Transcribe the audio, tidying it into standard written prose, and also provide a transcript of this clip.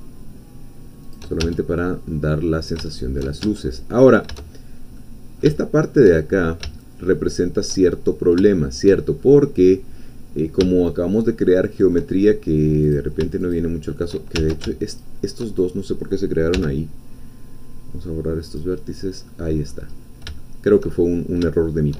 Solamente para dar la sensación de las luces. Ahora, esta parte de acá representa cierto problema, ¿cierto? Porque como acabamos de crear geometría que de repente no viene mucho al caso, que de hecho estos dos no sé por qué se crearon ahí. Vamos a borrar estos vértices, ahí está. Creo que fue un error de mi